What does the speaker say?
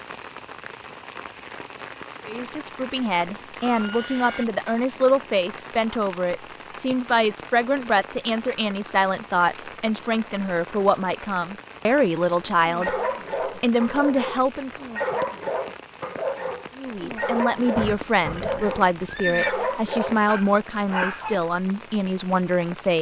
raised its drooping head, and, looking up into the earnest little face bent over it, seemed by its fragrant breath to answer Annie's silent thought, and strengthen her for what might come. "Very, little child, and am come to help and you weep, and let me be your friend," replied the spirit, as she smiled more kindly still on Annie's wondering face.